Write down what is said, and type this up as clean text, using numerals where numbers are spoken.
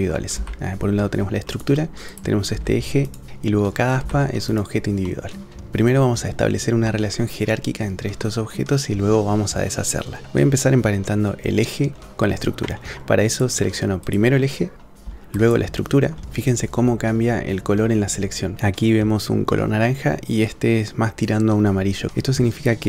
individuales. Por un lado tenemos la estructura, tenemos este eje y luego cada aspa es un objeto individual. Primero vamos a establecer una relación jerárquica entre estos objetos y luego vamos a deshacerla. Voy a empezar emparentando el eje con la estructura. Para eso selecciono primero el eje, luego la estructura. Fíjense cómo cambia el color en la selección. Aquí vemos un color naranja y este es más tirando a un amarillo. Esto significa que